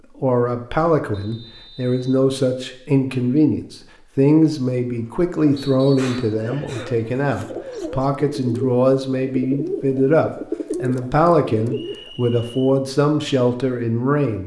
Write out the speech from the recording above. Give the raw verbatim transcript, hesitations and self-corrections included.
or a palanquin, there is no such inconvenience. Things may be quickly thrown into them or taken out. Pockets and drawers may be fitted up, and the palanquin would afford some shelter in rain.